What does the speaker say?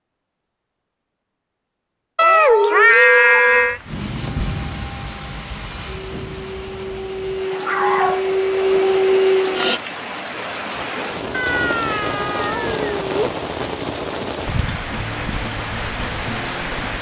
(no speech)